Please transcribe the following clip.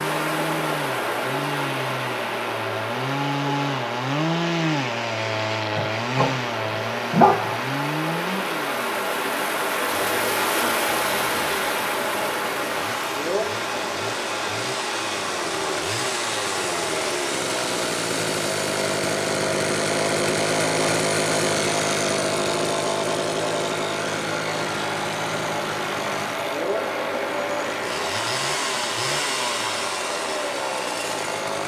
(no speech)